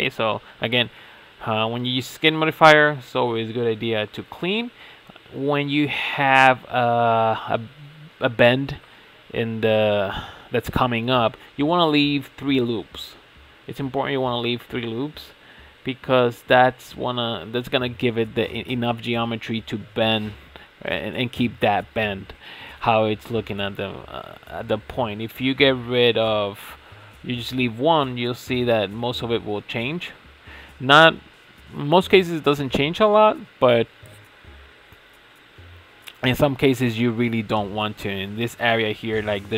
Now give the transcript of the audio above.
So again, when you use skin modifier, it's always a good idea to clean. When you have a bend in that's coming up, you want to leave 3 loops. It's important you want to leave 3 loops because that's gonna give it enough geometry to bend and keep that bend how it's looking at the point. If you get rid of, you just leave 1, you'll see that most of it will change. Not most cases it doesn't change a lot, but in some cases you really don't want to. In this area here, like